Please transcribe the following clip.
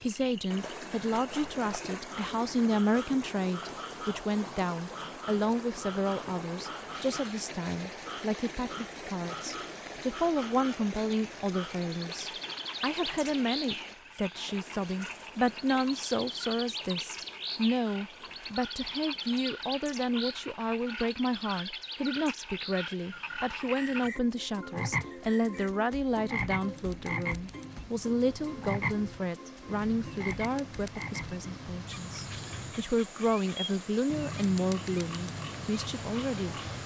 His agent had largely trusted a house in the American trade, which went down, along with several others, just at this time, like a pack of cards, the fall of one compelling other failures. "I have had a many," said she, sobbing, "but none so sore as this. No, but to have you other than what you are will break my heart." He did not speak readily, but he went and opened the shutters, and let the ruddy light of dawn flood the room. It was a little golden thread running through the dark web of his present fortunes, which were growing ever gloomier and more gloomy. Mischief already.